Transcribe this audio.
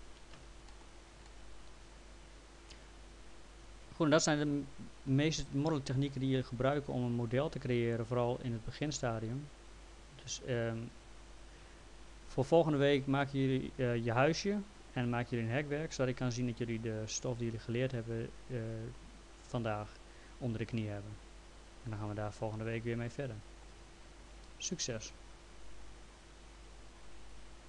Goed, dat zijn de meeste modeltechnieken die je gebruikt om een model te creëren, vooral in het beginstadium. Dus voor volgende week maken jullie je huisje en maken jullie een hekwerk, zodat ik kan zien dat jullie de stof die jullie geleerd hebben vandaag onder de knie hebben. En dan gaan we daar volgende week weer mee verder. Succes!